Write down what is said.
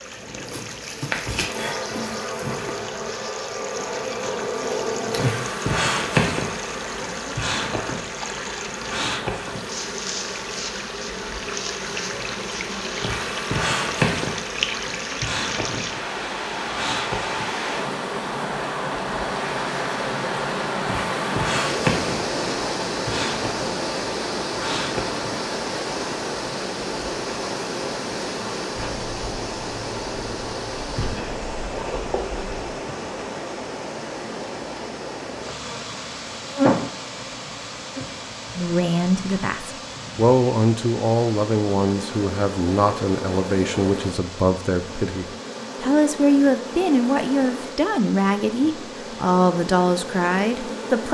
Ran to the basket. Woe unto all loving ones who have not an elevation which is above their pity. Tell us where you have been and what you have done, Raggedy, all the dolls cried. The